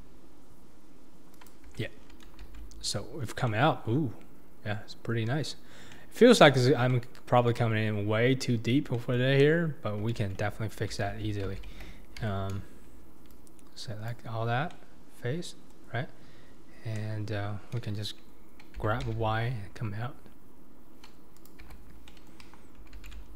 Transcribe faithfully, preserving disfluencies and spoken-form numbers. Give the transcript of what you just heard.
Yeah. So we've come out. Ooh, yeah, it's pretty nice. It feels like I'm probably coming in way too deep for the here, but we can definitely fix that easily. Um, select all that face, right? And uh, we can just grab a Y and come out.